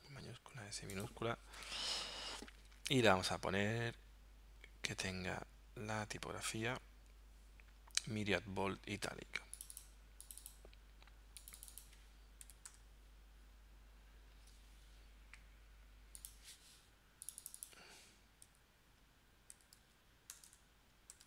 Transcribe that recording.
mayúscula, S minúscula, y le vamos a poner que tenga la tipografía Myriad Bold Italic.